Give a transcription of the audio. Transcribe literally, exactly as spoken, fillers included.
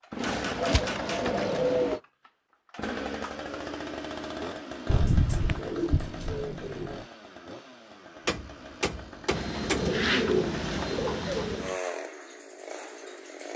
(no speech)